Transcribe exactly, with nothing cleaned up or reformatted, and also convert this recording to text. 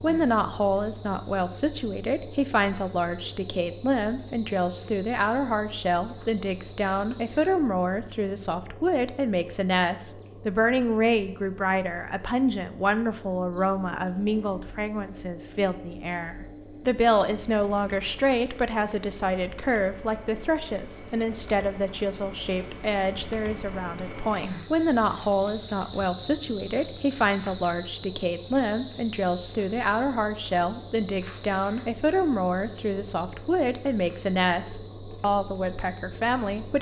When the knothole is not well situated, he finds a large decayed limb and drills through the outer hard shell, then digs down a foot or more through the soft wood and makes a nest. The burning ray grew brighter. A pungent, wonderful aroma of mingled fragrances filled the air. The bill is no longer straight, but has a decided curve like the thrush's, and instead of the chisel-shaped edge there is a rounded point. When the knothole is not well situated, he finds a large decayed limb and drills through the outer hard shell, then digs down a foot or more through the soft wood and makes a nest. All the woodpecker family would